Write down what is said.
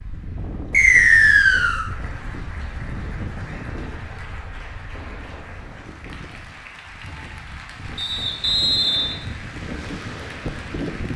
(no speech)